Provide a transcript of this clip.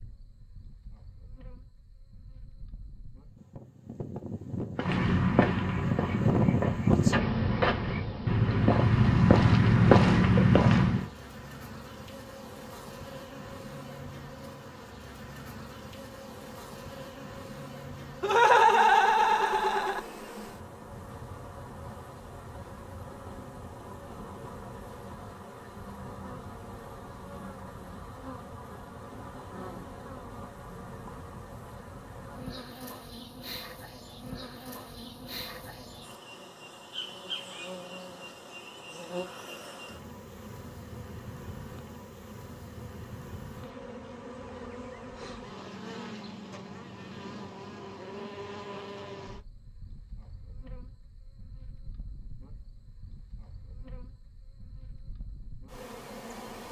(no speech)